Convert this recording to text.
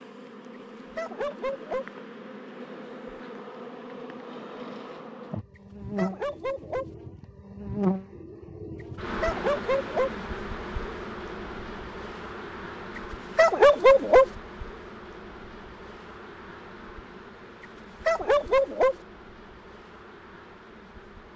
(no speech)